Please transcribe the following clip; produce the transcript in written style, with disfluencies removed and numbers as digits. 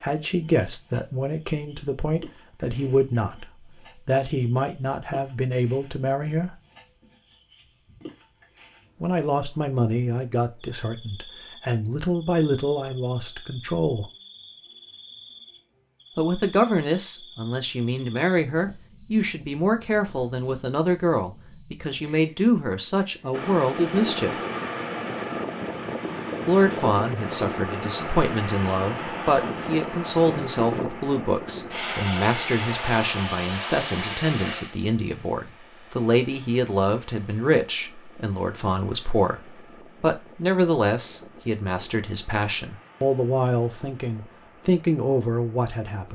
Had she guessed that when it came to the point that he would not, that he might not have been able to marry her? When I lost my money I got disheartened, and little by little I lost control. But with a governess, unless you mean to marry her, you should be more careful than with another girl, because you may do her such a world of mischief. Lord Fawn had suffered a disappointment in love, but he had consoled himself with blue books, and mastered his passion by incessant attendance at the India Board. The lady he had loved had been rich, and Lord Fawn was poor, but nevertheless he had mastered his passion. All the while thinking over what had happened.